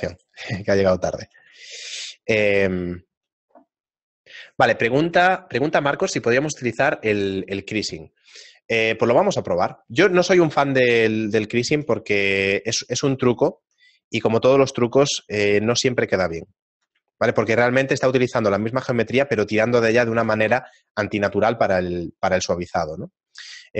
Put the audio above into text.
que ha llegado tarde. Vale, pregunta Marcos si podríamos utilizar el creasing. Pues lo vamos a probar. Yo no soy un fan del creasing porque es un truco y como todos los trucos no siempre queda bien. ¿Vale? Porque realmente está utilizando la misma geometría pero tirando de ella de una manera antinatural para el suavizado, ¿no?